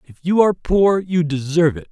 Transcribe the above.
If you are poor, you deserve it.